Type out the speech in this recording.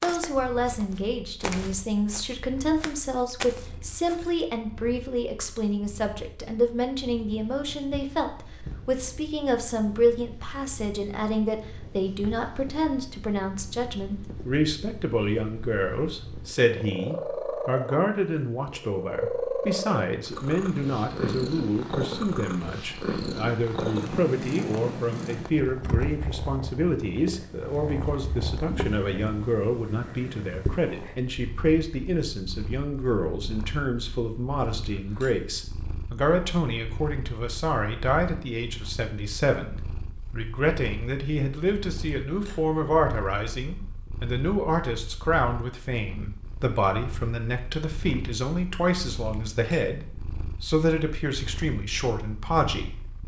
Those who are less engaged in these things should content themselves with simply and briefly explaining a subject, and of mentioning the emotion they felt, with speaking of some brilliant passage, and adding that they do not pretend to pronounce judgment. Respectable young girls, said he, are guarded and watched over. Besides, men do not, as a rule, pursue them much, either through probity or from a fear of grave responsibilities, or because the seduction of a young girl would not be to their credit. And she praised the innocence of young girls in terms full of modesty and grace. Garatoni, according to Vasari, died at the age of 77, regretting that he had lived to see a new form of art arising, and the new artists crowned with fame. The body, from the neck to the feet, is only twice as long as the head, so that it appears extremely short and podgy.